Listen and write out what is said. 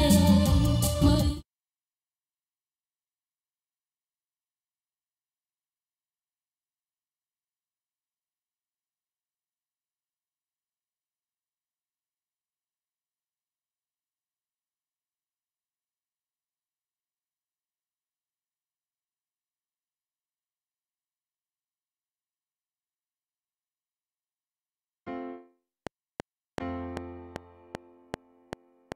(no speech)